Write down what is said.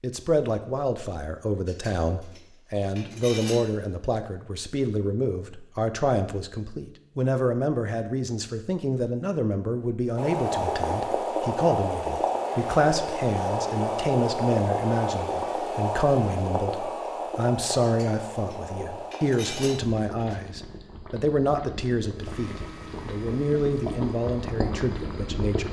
It spread like wildfire over the town, and though the mortar and the placard were speedily removed, our triumph was complete. Whenever a member had reasons for thinking that another member would be unable to attend, he called a meeting. We clasped hands in the tamest manner imaginable, and Conway mumbled, "I'm sorry I fought with you." Tears flew to my eyes, but they were not the tears of defeat. They were merely the involuntary tribute which nature